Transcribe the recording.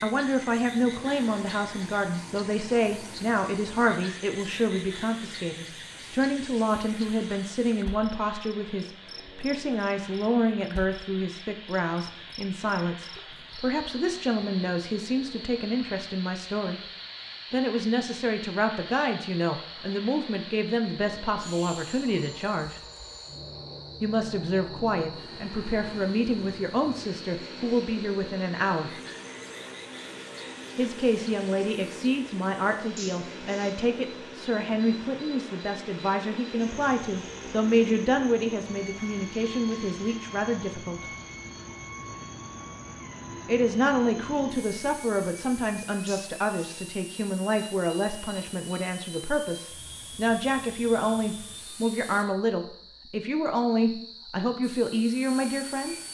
I wonder if I have no claim on the house and garden, though they say, now it is Harvey's, it will surely be confiscated. Turning to Lawton, who had been sitting in one posture with his piercing eyes lowering at her through his thick brows, in silence, perhaps this gentleman knows. He seems to take an interest in my story. Then it was necessary to route the guides, you know, and the movement gave them the best possible opportunity to charge. You must observe quiet, and prepare for a meeting with your own sister, who will be here within an hour. His case, young lady, exceeds my art to heal, and I take it Sir Henry Clinton is the best advisor he can apply to, though Major Dunwoody has made the communication with his leech rather difficult. It is not only cruel to the sufferer, but sometimes unjust to others, to take human life where a less punishment would answer the purpose. Now, Jack, if you were only... Move your arm a little. If you were only... I hope you feel easier, my dear friend?